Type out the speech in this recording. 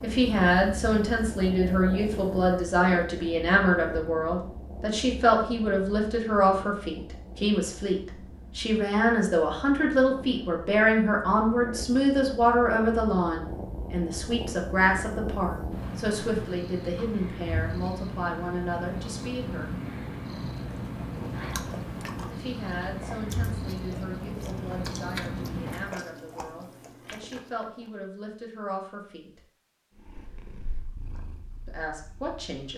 If he had, so intensely did her youthful blood desire to be enamored of the world, that she felt he would have lifted her off her feet. He was fleet. She ran as though 100 little feet were bearing her onward, smooth as water over the lawn and the sweeps of grass of the park. So swiftly did the hidden pair multiply one another to speed her. If he had, so intensely did her youthful blood desire to be enamored of the world, that she felt he would have lifted her off her feet. To ask what changes?